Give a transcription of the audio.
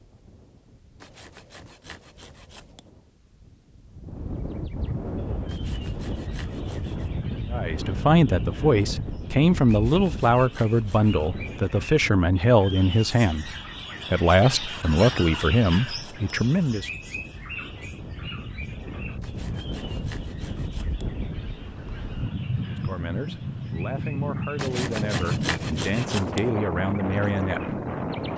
Surprised to find that the voice came from the little flour-covered bundle that the fisherman held in his hand. At last, unluckily for him, a tremendous his tormentors, laughing more heartily than ever and dancing gaily around the marionette.